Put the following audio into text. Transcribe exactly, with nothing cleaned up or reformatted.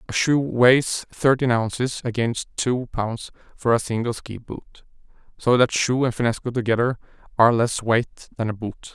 A shoe weighs thirteen ounces against two pounds for a single ski boot. So that shoe and finesse go together are less weight than a boot.